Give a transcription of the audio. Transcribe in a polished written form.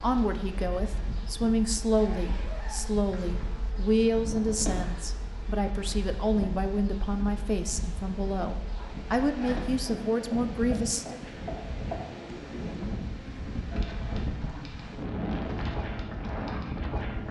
Onward he goeth, swimming slowly, slowly, wheels and descends, but I perceive it only by wind upon my face and from below. I would make use of words more grievous.